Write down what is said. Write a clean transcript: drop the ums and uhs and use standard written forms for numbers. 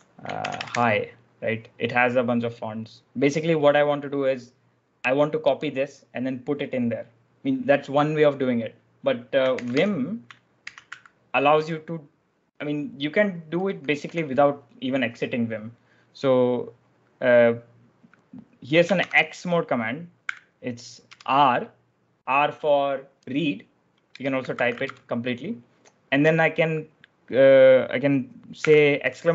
high, right? It has a bunch of fonts. Basically, what I want to do is I want to copy this and then put it in there. I mean, that's one way of doing it. But Vim allows you to, I mean, you can do it basically without even exiting Vim. So here's an Xmod command. It's R for read. You can also type it completely. And then I can say !